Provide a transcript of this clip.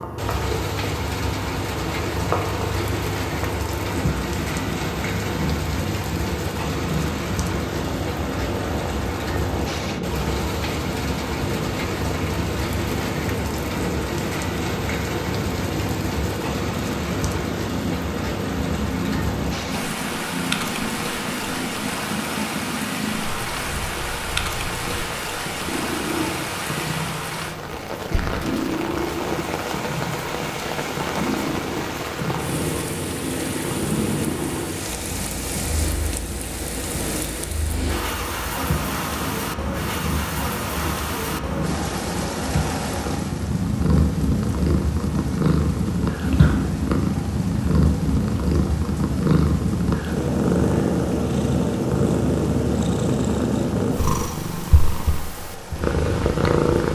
(no speech)